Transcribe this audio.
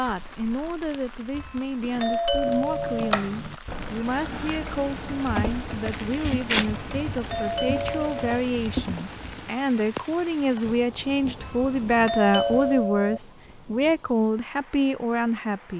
But in order that this may be understood more clearly, we must here call to mind that we live in a state of perpetual variation, and according as we are changed for the better or the worse, we are called happy or unhappy.